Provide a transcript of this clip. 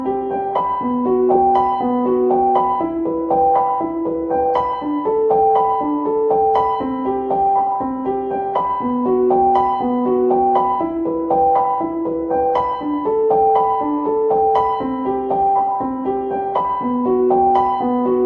(no speech)